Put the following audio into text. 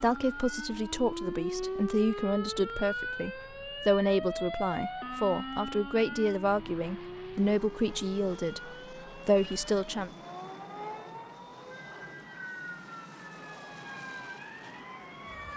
Thalcave positively talked to the beast, and Thaouka understood perfectly, though unable to reply, for, after a great deal of arguing, the noble creature yielded, though he still champed.